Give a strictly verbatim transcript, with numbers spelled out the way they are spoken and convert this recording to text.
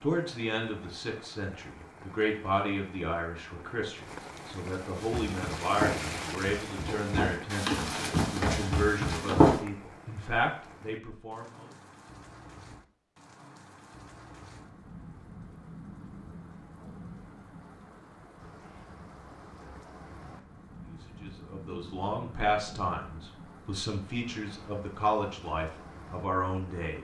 Towards the end of the sixth century, the great body of the Irish were Christians, so that the holy men of Ireland were able to turn their attention to the conversion of other people. In fact, they performed usages of those long past times with some features of the college life of our own day.